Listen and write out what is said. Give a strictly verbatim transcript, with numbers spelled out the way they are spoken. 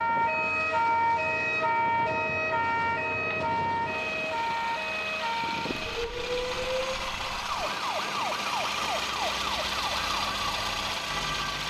(no speech)